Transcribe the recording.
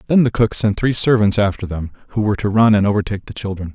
Then the cook sent 3 servants after them, who were to run and overtake the children.